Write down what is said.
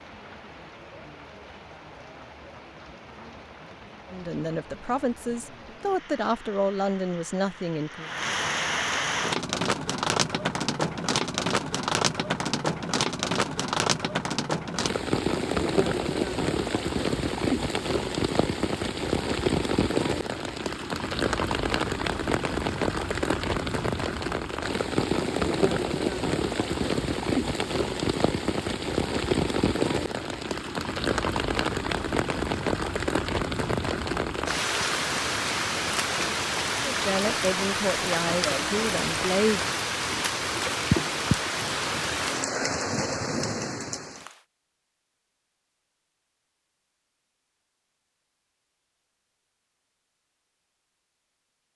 And none of the provinces thought that after all London was nothing in Janet Egan caught the eyes of Jude and Blade.